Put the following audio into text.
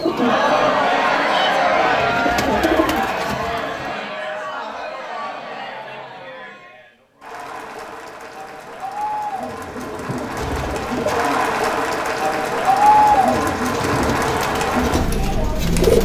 (no speech)